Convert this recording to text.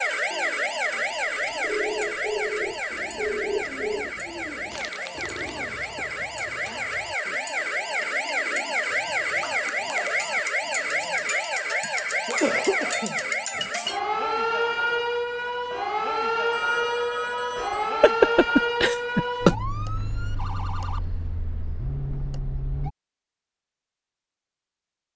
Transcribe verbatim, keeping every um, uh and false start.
(no speech)